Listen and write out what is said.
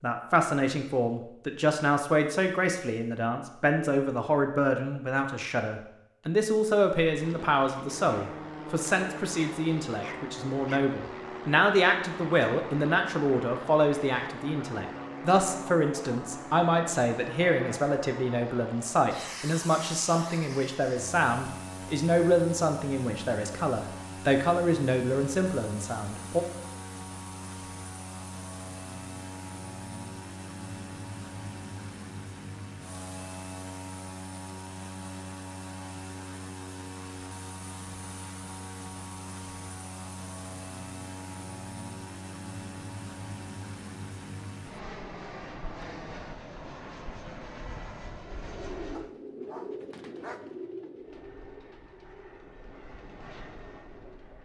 That fascinating form, that just now swayed so gracefully in the dance, bends over the horrid burden without a shudder. And this also appears in the powers of the soul, for sense precedes the intellect, which is more noble. Now the act of the will, in the natural order, follows the act of the intellect. Thus, for instance, I might say that hearing is relatively nobler than sight, inasmuch as something in which there is sound is nobler than something in which there is colour, though colour is nobler and simpler than sound.